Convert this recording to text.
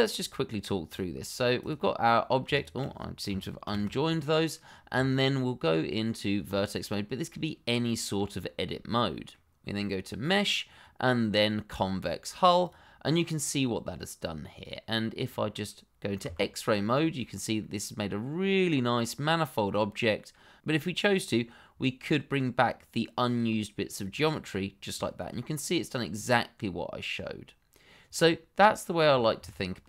Let's just quickly talk through this. So we've got our object. Oh, I seem to have unjoined those. And then we'll go into vertex mode, but this could be any sort of edit mode. We then go to mesh and then convex hull. And you can see what that has done here. And if I just go into X-ray mode, you can see that this has made a really nice manifold object. But if we chose to, we could bring back the unused bits of geometry just like that. And you can see it's done exactly what I showed. So that's the way I like to think